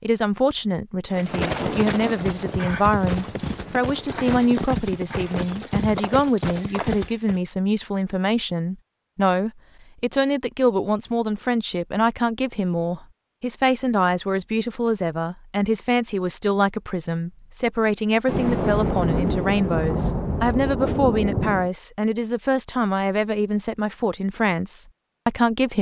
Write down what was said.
"It is unfortunate," returned he, "that you have never visited the environs, for I wish to see my new property this evening, and had you gone with me, you could have given me some useful information." "No, it's only that Gilbert wants more than friendship, and I can't give him more." His face and eyes were as beautiful as ever, and his fancy was still like a prism, separating everything that fell upon it into rainbows. "I have never before been at Paris, and it is the first time I have ever even set my foot in France. I can't give him